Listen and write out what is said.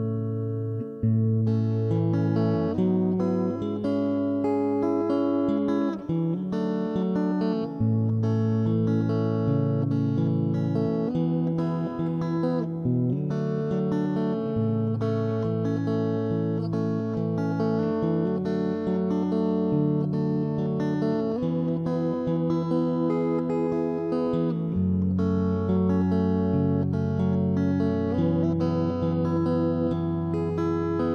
(no speech)